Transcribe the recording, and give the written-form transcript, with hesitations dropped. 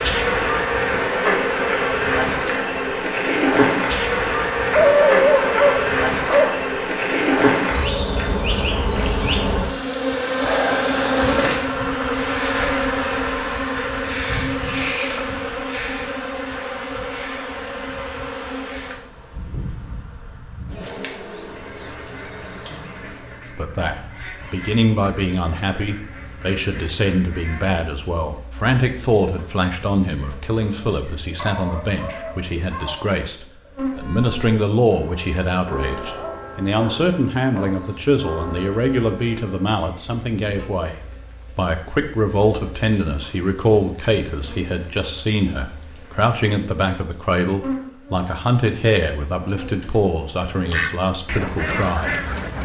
But that, beginning by being unhappy, they should descend to being bad as well. Frantic thought had flashed on him of killing Philip as he sat on the bench which he had disgraced, administering the law which he had outraged. In the uncertain handling of the chisel and the irregular beat of the mallet, something gave way. By a quick revolt of tenderness, he recalled Kate as he had just seen her, crouching at the back of the cradle, like a hunted hare with uplifted paws uttering its last critical cry.